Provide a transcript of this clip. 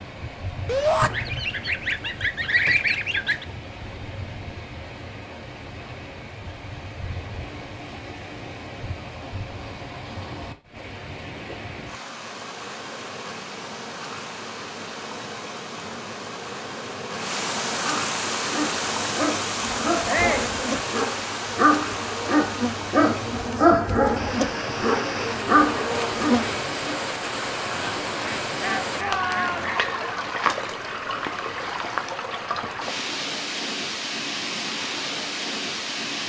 (no speech)